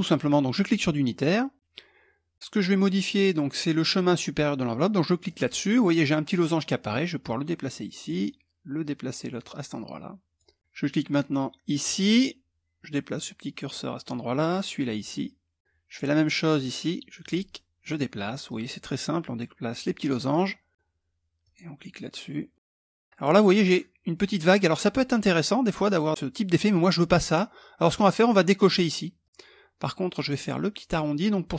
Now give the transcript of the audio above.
tout simplement, donc je clique sur d'unitaire. Ce que je vais modifier, donc c'est le chemin supérieur de l'enveloppe, donc je clique là-dessus, vous voyez j'ai un petit losange qui apparaît, je vais pouvoir le déplacer ici, le déplacer l'autre à cet endroit-là. Je clique maintenant ici, je déplace ce petit curseur à cet endroit-là, celui-là ici. Je fais la même chose ici, je clique, je déplace, vous voyez c'est très simple, on déplace les petits losanges, et on clique là-dessus. Alors là vous voyez j'ai une petite vague, alors ça peut être intéressant des fois d'avoir ce type d'effet, mais moi je veux pas ça. Alors ce qu'on va faire, on va décocher ici. Par contre je vais faire le petit arrondi, donc pour